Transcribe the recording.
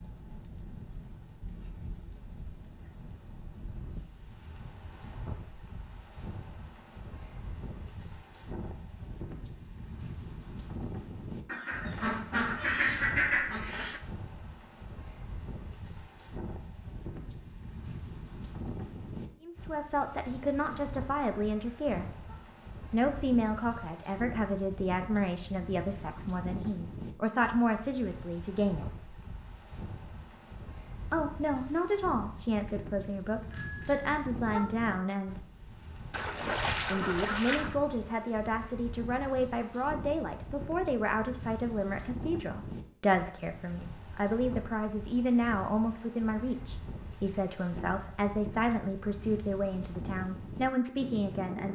Seems to have felt that he could not justifiably interfere. No female coquette ever coveted the admiration of the other sex more than he, or sought more assiduously to gain it. "Oh, no, not at all," she answered, closing her book. "But Aunt is lying down, and—" Indeed, many soldiers had the audacity to run away by broad daylight before they were out of sight of Limerick Cathedral. "Does care for me. I believe the prize is even now almost within my reach," he said to himself, as they silently pursued their way into the town. Now, when speaking again, and